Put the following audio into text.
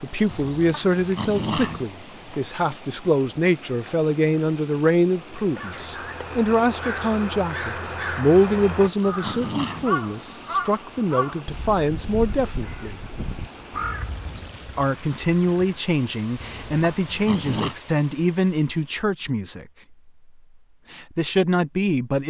The pupil reasserted itself quickly. This half-disclosed nature fell again under the reign of Prudence, and her astrakhan jacket, moulding a bosom of a certain fullness, struck the note of defiance more definitely. Are continually changing, and that the changes extend even into church music. This should not be, but